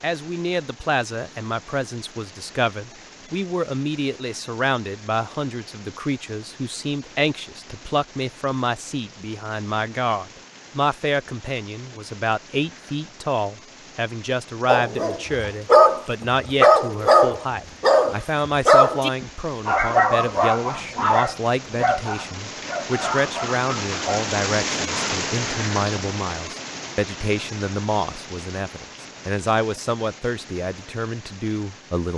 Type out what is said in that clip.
As we neared the plaza and my presence was discovered, we were immediately surrounded by hundreds of the creatures who seemed anxious to pluck me from my seat behind my guard. My fair companion was about 8 feet tall, having just arrived at maturity, but not yet to her full height. I found myself lying prone upon a bed of yellowish, moss-like vegetation, which stretched around me in all directions for interminable miles. Vegetation than the moss was in evidence, and as I was somewhat thirsty, I determined to do a little